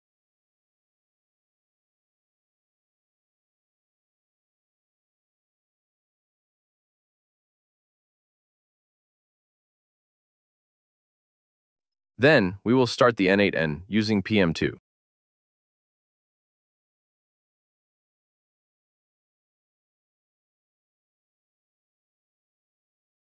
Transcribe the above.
Then, we will start the N8N using PM2.